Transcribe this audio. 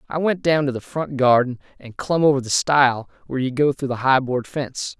I went down to the front garden and clumb over the stile where you go through the high board fence.